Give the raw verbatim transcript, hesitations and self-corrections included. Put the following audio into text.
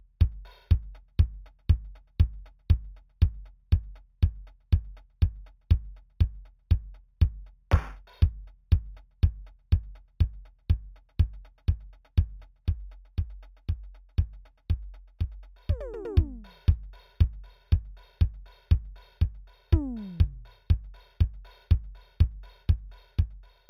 (no speech)